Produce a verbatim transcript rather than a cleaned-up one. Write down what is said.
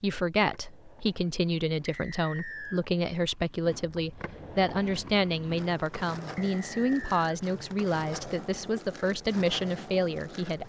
You forget, he continued in a different tone, looking at her speculatively, that understanding may never come. In the ensuing pause, Noakes realized that this was the first admission of failure he had